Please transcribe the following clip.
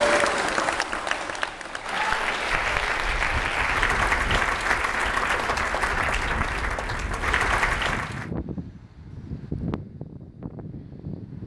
(no speech)